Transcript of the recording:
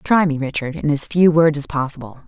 Try me, Richard, in as few words as possible.